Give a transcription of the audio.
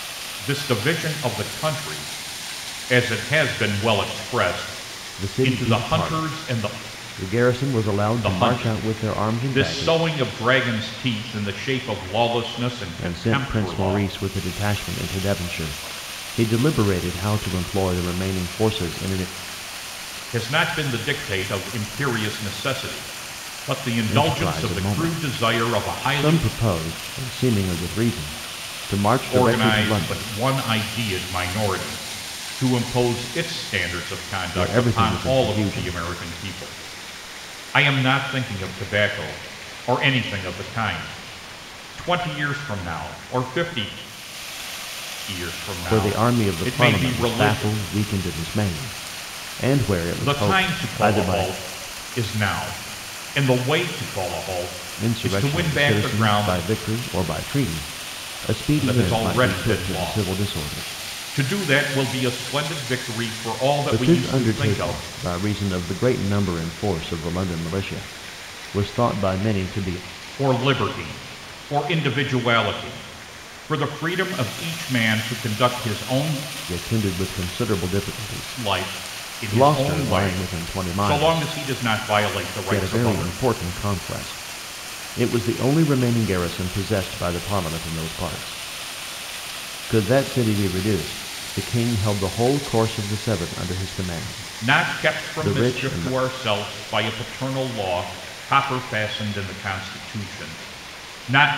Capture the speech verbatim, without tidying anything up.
This division of the country, as it has been well expressed, the into the hunters and the The garrison was allowed to march out with their arms and baggage. This sowing of dragon's teeth in the shape of lawlessness and and sent Prince Maurice with a detachment into Devonshire. He deliberated how to employ the remaining forces in it. Has not been the dictate of imperious necessity, but the indulgence of the crude desire of a highly... Some proposed, and seemingly with reason, to march directly to London. But one idea's minority, to impose its standards of conduct upon all of the American people. I am not thinking of tobacco, or anything of the kind. Twenty years from now, or fifty years from now, where the army of the Parliament was baffled, weakened, and dismayed, and where it was the time to call a halt is now, and the way to call a halt is to win back the ground by victory or by treaty. A speedy that has already been lost. Civil disorder. To do that will be a splendid victory for all that but we used to think of. By reason of the great number and force of the London militia, was thought by many to be for liberty, for individuality, for the freedom of each man to conduct his own, attended with considerable difficulties, life in Gloucester, his own way, within twenty miles, so long as he does not violate the rights of others. A very important conquest. It was the only remaining garrison possessed by the Parliament in those parts. Could that city be reduced, the king held the whole course of the Severn under his command. Not kept from mischief to ourselves by a paternal law, copper fastened in the Constitution. Not